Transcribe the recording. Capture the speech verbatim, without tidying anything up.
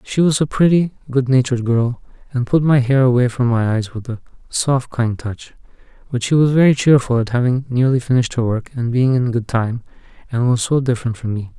She was a pretty, good-natured girl, and put my hair away from my eyes with a soft, kind touch. But she was very cheerful at having nearly finished her work and being in good time, and was so different from me.